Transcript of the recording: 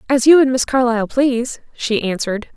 "As you and Miss Carlyle please," she answered.